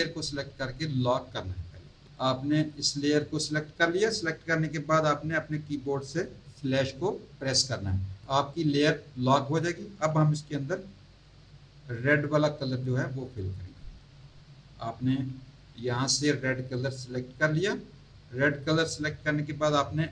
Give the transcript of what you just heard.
को सिलेक्ट करके लॉक करना है। पहले आपने इस लेयर को सिलेक्ट कर लिया। सिलेक्ट करने के बाद आपने अपने कीबोर्ड से स्लैश को प्रेस करना है, आपकी लेयर लॉक हो जाएगी। अब हम इसके अंदर रेड वाला कलर जो है वो फिल करेंगे। आपने यहाँ से रेड कलर सिलेक्ट कर लिया। रेड कलर सिलेक्ट करने के बाद आपने